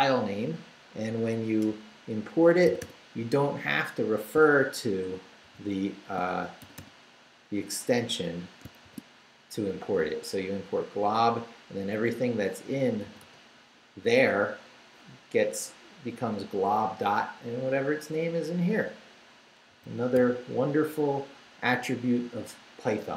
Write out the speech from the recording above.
file name, and when you import it, you don't have to refer to the extension to import it. So you import glob, and then everything that's in there becomes glob dot and whatever its name is in here. Another wonderful attribute of Python.